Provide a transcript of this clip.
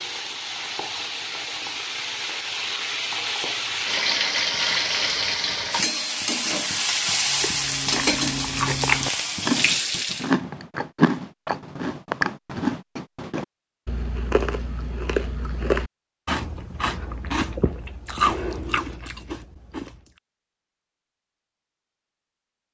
(no speech)